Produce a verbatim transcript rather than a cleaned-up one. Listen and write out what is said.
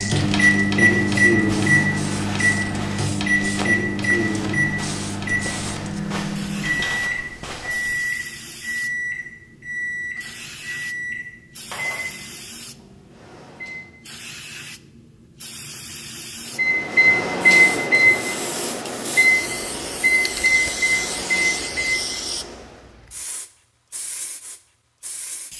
(no speech)